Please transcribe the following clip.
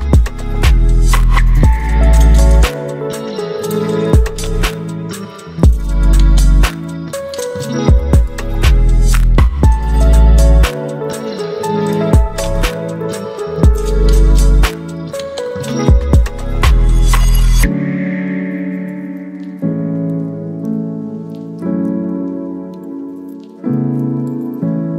(no speech)